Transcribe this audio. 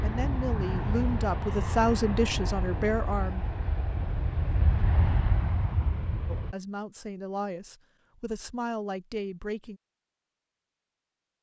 And then Milly loomed up with 1,000 dishes on her bare arm, as Mount St. Elias, with a smile like day breaking